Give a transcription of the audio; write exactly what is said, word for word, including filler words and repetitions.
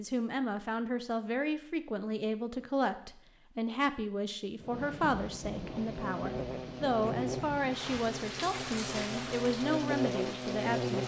whom Emma found herself very frequently able to collect, and happy was she for her father's sake in the power, though, as far as she was herself concerned, it was no remedy for the absence